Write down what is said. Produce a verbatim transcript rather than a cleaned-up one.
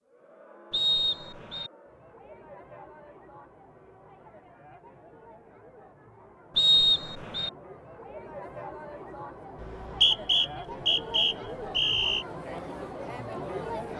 (no speech)